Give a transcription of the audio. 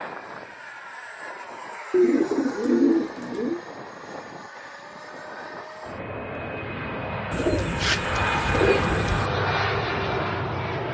(no speech)